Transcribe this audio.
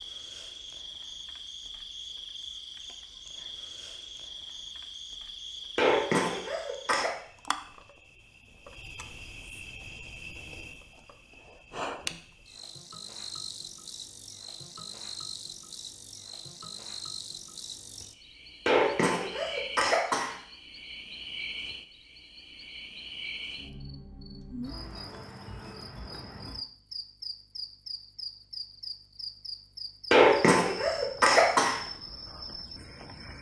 (no speech)